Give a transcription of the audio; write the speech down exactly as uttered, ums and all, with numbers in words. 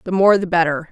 The more the better.